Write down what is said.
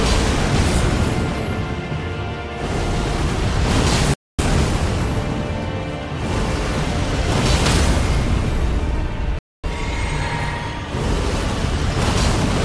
(no speech)